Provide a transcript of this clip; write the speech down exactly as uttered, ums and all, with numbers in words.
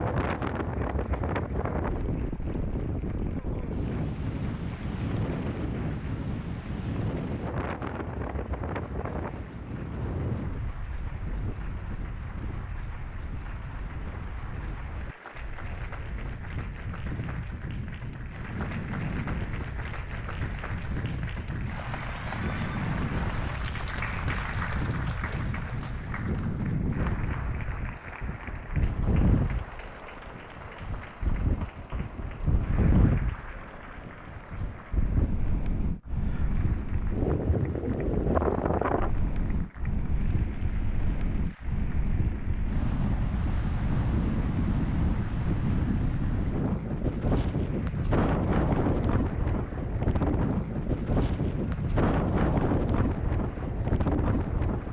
(no speech)